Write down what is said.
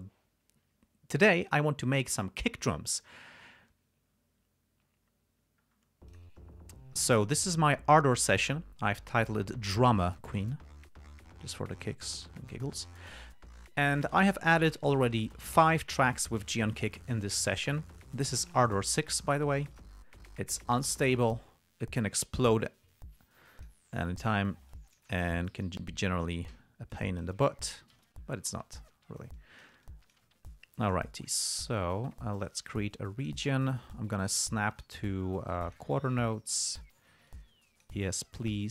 Today, I want to make some kick drums. So this is my Ardor session. I've titled it Drama Queen, just for the kicks and giggles. And I have added already 5 tracks with Geon Kick in this session. This is Ardor 6, by the way. It's unstable, it can explode at any time, and can be generally a pain in the butt, but it's not really. Alrighty, so let's create a region. I'm gonna snap to quarter notes. Yes, please.